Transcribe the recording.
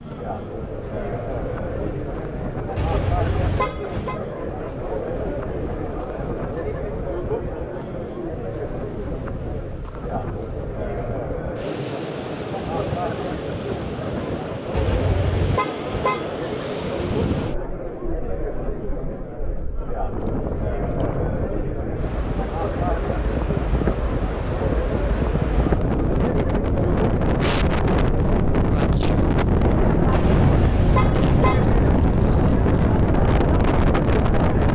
(no speech)